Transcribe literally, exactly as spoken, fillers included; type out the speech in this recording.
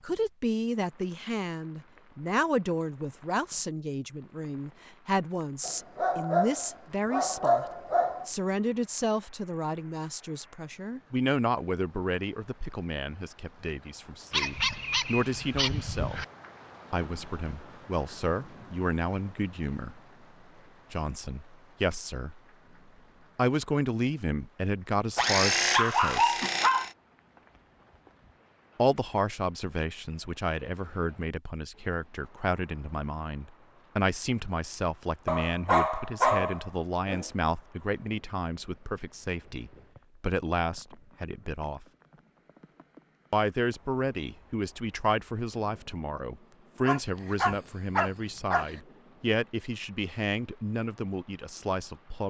Could it be that the hand, now adorned with Ralph's engagement ring, had once, in this very spot, surrendered itself to the riding master's pressure? We know not whether Baretti or the pickle man has kept Davies from sleep, nor does he know himself. I whispered him, "Well, sir, you are now in good humor." Johnson, "Yes, sir." I was going to leave him, and had got as far as the staircase. All the harsh observations which I had ever heard made upon his character crowded into my mind, and I seemed to myself like the man who had put his head into the lion's mouth a great many times with perfect safety, but at last had it bit off. Why, there's Baretti, who is to be tried for his life tomorrow. Friends have risen up for him on every side, yet if he should be hanged, none of them will eat a slice of plum